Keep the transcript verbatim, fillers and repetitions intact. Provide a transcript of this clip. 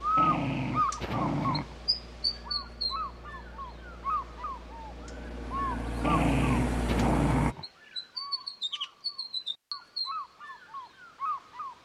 (no speech)